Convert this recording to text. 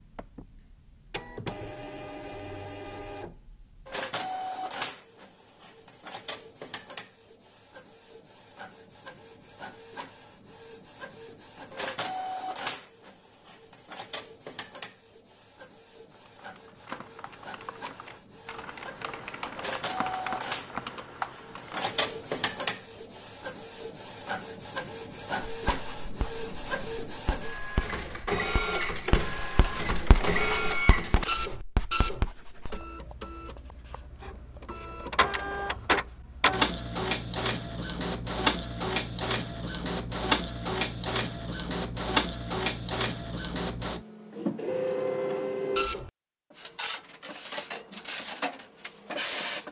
(no speech)